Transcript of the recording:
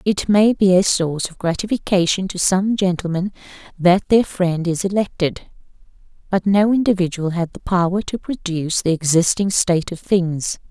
It may be a source of gratification to some gentlemen that their friend is elected, but no individual had the power to produce the existing state of things.